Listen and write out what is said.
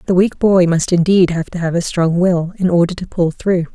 The weak boy must indeed have to have a strong will in order to pull through.